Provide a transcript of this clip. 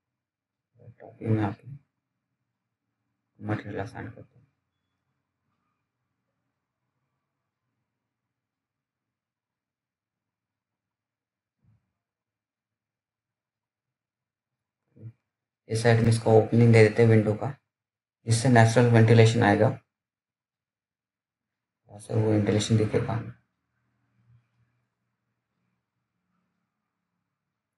टाकीमध्ये आपण material assign करतो. इस साइड में इसका ओपनिंग दे देते हैं विंडो का, जिससे नेचुरल वेंटिलेशन आएगा. ऐसे वो वेंटिलेशन दिखेगा.